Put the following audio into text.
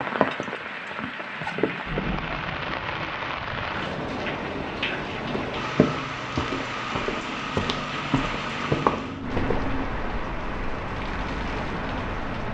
(no speech)